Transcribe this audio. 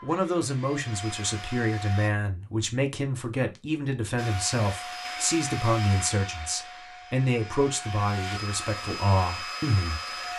One of those emotions which are superior to man, which make him forget even to defend himself, seized upon the insurgents, and they approached the body with a respectful awe.